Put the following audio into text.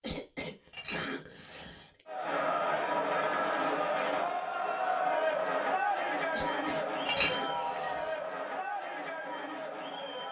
(no speech)